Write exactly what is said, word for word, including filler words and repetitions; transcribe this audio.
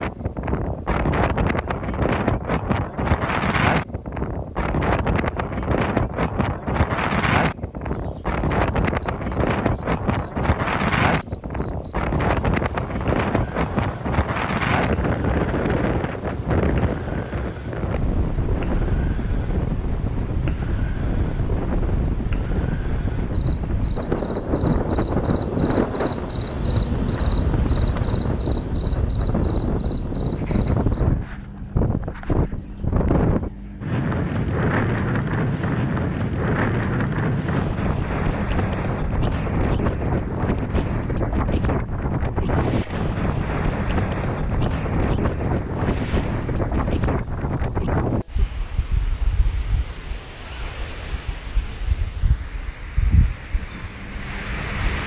(no speech)